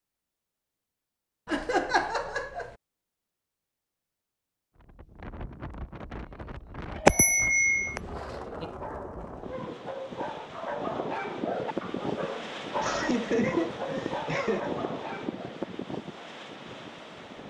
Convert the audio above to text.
(no speech)